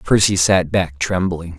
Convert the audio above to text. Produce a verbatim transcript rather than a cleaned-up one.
Percy sat back trembling.